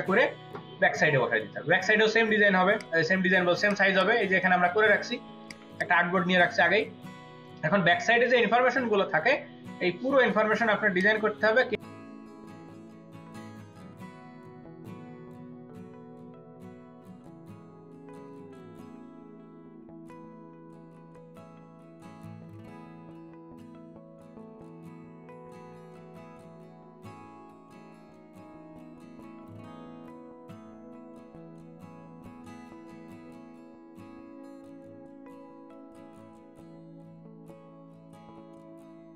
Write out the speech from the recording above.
করে ব্যাক সাইডে বসাই দিতে হবে। ব্যাক সাইডেও সেম ডিজাইন হবে, সেম ডিজাইন বলতে সেম সাইজ হবে। এই যে এখানে আমরা করে রাখছি, একটা আর্টবোর্ড নিয়ে রাখছি আগেই। এখন ব্যাক সাইডে যে ইনফরমেশনগুলো থাকে এই পুরো ইনফরমেশন আপনার ডিজাইন করতে হবে।